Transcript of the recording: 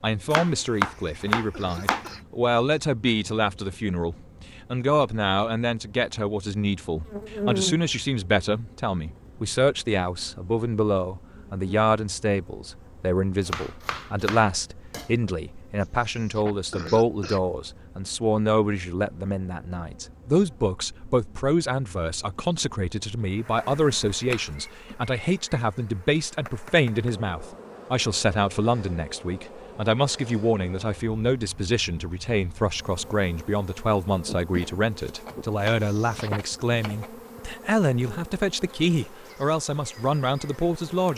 I informed Mr. Heathcliff, and he replied, "Well, let her be till after the funeral, and go up now and then to get her what is needful, and as soon as she seems better, tell me." We searched the house, above and below, and the yard and stables. They were invisible, and at last, Hindley, in a passion, told us to bolt the doors, and swore nobody should let them in that night. Those books, both prose and verse, are consecrated to me by other associations, and I hate to have them debased and profaned in his mouth. I shall set out for London next week, and I must give you warning that I feel no disposition to retain Thrushcross Grange beyond the 12 months I agree to rent it. Till I heard her laughing and exclaiming, "Ellen, you'll have to fetch the key, or else I must run round to the porter's lodge